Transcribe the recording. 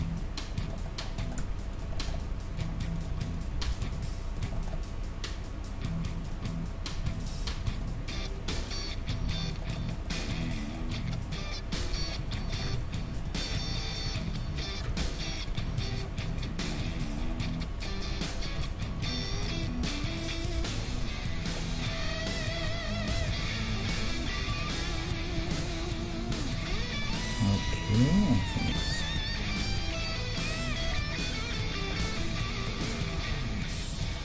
(no speech)